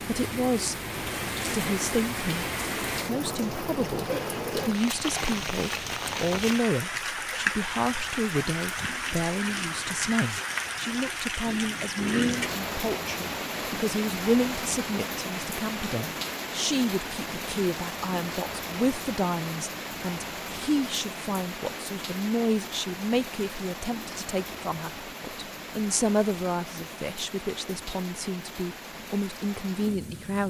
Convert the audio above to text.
But it was, to his thinking, most improbable that the Eustace people, or the lawyer, should be harsh to a widow bearing a Eustace name. She looked upon him as mean and paltry because he was willing to submit to Mr. Camperdown. She would keep the key of that iron box with the diamonds, and he should find what sort of noise she would make if he attempted to take it from her. And some other varieties of fish with which this pond seemed to be almost inconveniently crowded.